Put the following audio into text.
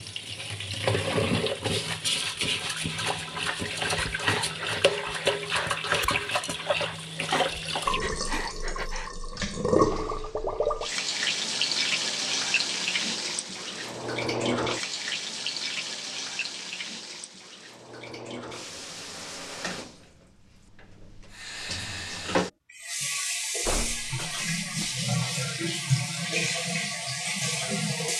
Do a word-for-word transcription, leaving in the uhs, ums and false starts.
(no speech)